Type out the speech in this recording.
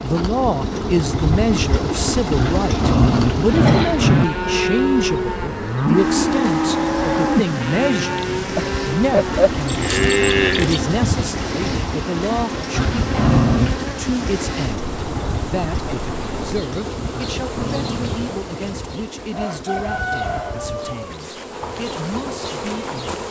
The law is the measure of civil right, but if the measure be changeable, the extent of the thing measured never can be certain. It is necessary that the law should be conformed to its end, that if it be observed, it shall prevent the evil against which it is directed ascertained. It must be in